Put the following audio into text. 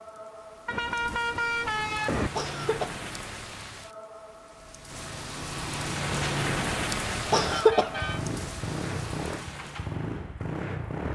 (no speech)